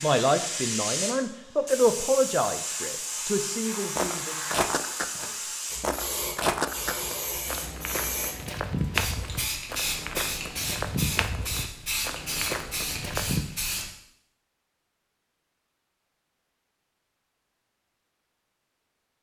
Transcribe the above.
My life's been mine and I'm not going to apologise for it to a single human.